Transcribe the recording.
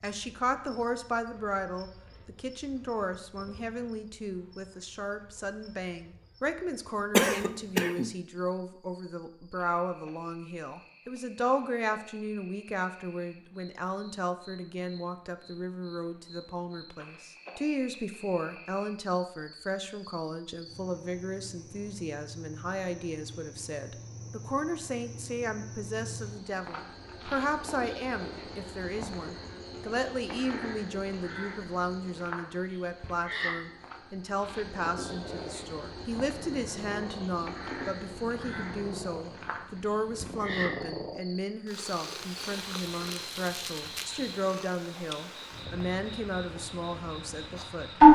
As she caught the horse by the bridle, the kitchen door swung heavily to with a sharp, sudden bang. Reichmann's corner came into view as he drove over the brow of a long hill. It was a dull grey afternoon a week afterward when Alan Telford again walked up the river road to the Palmer place. 2 years before, Alan Telford, fresh from college and full of vigorous enthusiasm and high ideas, would have said, "The corner saints say I'm possessed of the devil. Perhaps I am, if there is one." Galletly eagerly joined the group of loungers on the dirty, wet platform, and Telford passed into the store. He lifted his hand to knock, but before he could do so, the door was flung open, and Min herself confronted him on the threshold. Esther drove down the hill. A man came out of a small house at the foot.